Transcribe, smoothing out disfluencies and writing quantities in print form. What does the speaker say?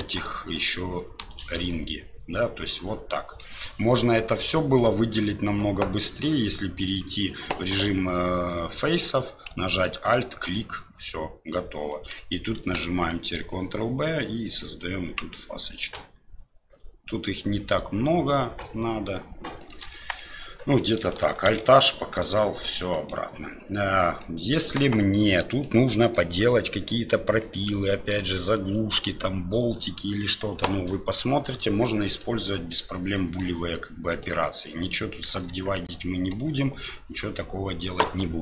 этих еще ринги. Да, то есть вот так. Можно это все было выделить намного быстрее, если перейти в режим фейсов, нажать Alt, клик, все, готово. И тут нажимаем теперь Ctrl-B и создаем тут фасочки. Тут их не так много надо. Ну, где-то так. Альтаж показал все обратно. Если мне тут нужно поделать какие-то пропилы, опять же, заглушки, там, болтики или что-то, ну, вы посмотрите, можно использовать без проблем булевые, как бы, операции. Ничего тут сабдивайдить мы не будем, ничего такого делать не будем.